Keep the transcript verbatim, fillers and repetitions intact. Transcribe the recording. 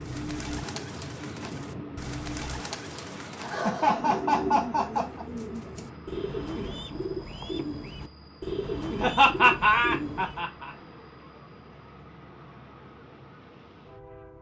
(no speech)